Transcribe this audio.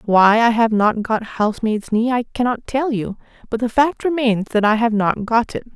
Why I have not got housemaid's knee I cannot tell you, but the fact remains that I have not got it.